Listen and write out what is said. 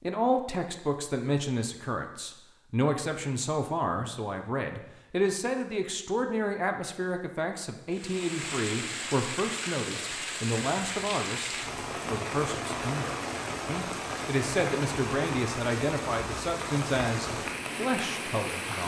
In all textbooks that mention this occurrence, no exception so far, so I've read, it is said that the extraordinary atmospheric effects of 1883 were first noticed in the last of August or the 1st of September. It is said that Mr. Brandeis had identified the substance as flesh-colored